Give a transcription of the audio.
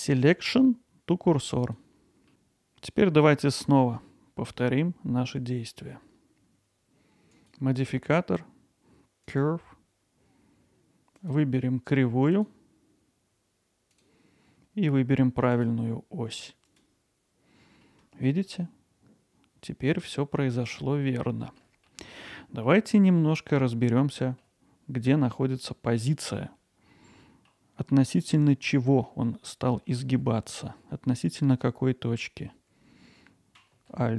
Selection to cursor. Теперь давайте снова повторим наши действия. Модификатор Curve. Выберем кривую и выберем правильную ось. Видите? Теперь все произошло верно. Давайте немножко разберемся, где находится позиция. Относительно чего он стал изгибаться? Относительно какой точки? Alt